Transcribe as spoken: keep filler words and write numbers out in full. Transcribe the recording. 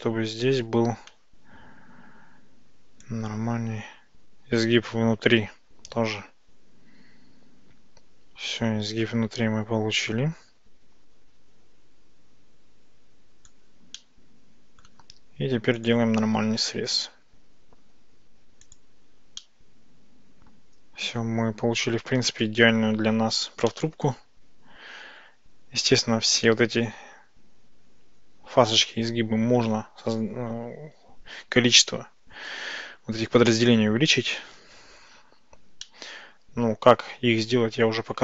чтобы здесь был нормальный изгиб внутри тоже. Все, изгиб внутри мы получили. И теперь делаем нормальный срез. Все, мы получили, в принципе, идеальную для нас профтрубку. Естественно, все вот эти фасочки, изгибы можно, количество вот этих подразделений увеличить. Ну, как их сделать, я уже показал.